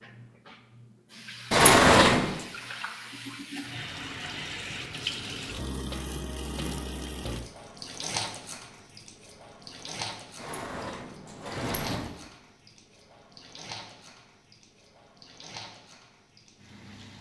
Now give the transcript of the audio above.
(no speech)